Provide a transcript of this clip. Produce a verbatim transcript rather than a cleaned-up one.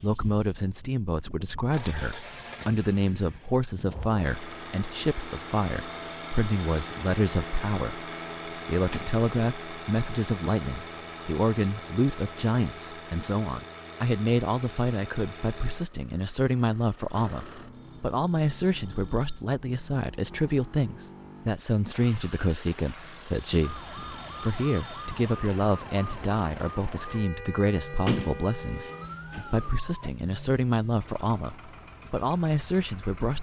Locomotives and steamboats were described to her under the names of horses of fire and ships of fire. Printing was letters of power. The electric telegraph, messages of lightning. The organ, lute of giants, and so on. I had made all the fight I could by persisting in asserting my love for Allah, but all my assertions were brushed lightly aside as trivial things. "That sounds strange to the Corsican," said she, "for here, to give up your love and to die are both esteemed the greatest possible blessings. By persisting in asserting my love for Allah, but all my assertions were brushed